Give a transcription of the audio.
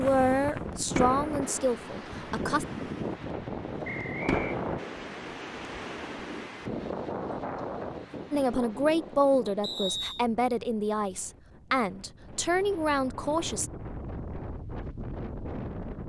were strong and skillful, upon a great boulder that was embedded in the ice, and turning round cautiously,